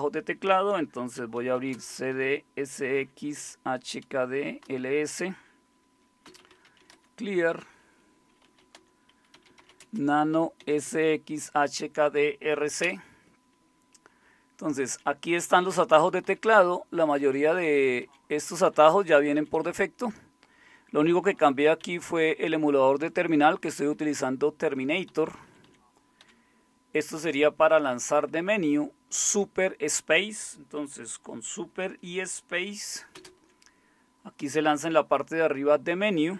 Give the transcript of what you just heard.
de teclado, entonces voy a abrir cdsxhkdls, clear, nano sxhkdrc. Entonces aquí están los atajos de teclado. La mayoría de estos atajos ya vienen por defecto. Lo único que cambié aquí fue el emulador de terminal, que estoy utilizando Terminator. Esto sería para lanzar de menú Super Space. Entonces con Super y Space aquí se lanza en la parte de arriba de menú.